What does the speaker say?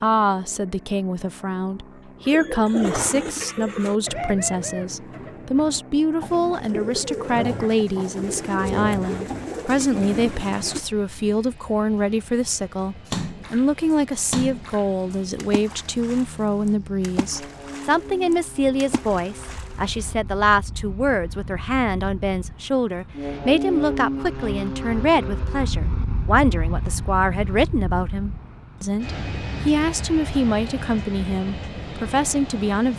"Ah," said the king with a frown, "here come the 6 snub-nosed princesses, the most beautiful and aristocratic ladies in Sky Island." Presently they passed through a field of corn ready for the sickle, and looking like a sea of gold as it waved to and fro in the breeze. Something in Miss Celia's voice, as she said the last 2 words with her hand on Ben's shoulder, made him look up quickly and turn red with pleasure, wondering what the squire had written about him. He asked him if he might accompany him, professing to be on a